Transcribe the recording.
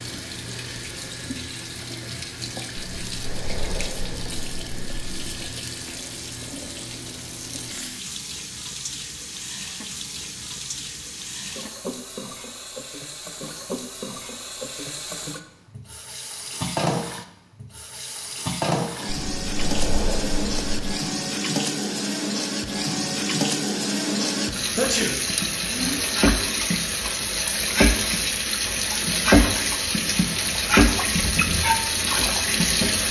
(no speech)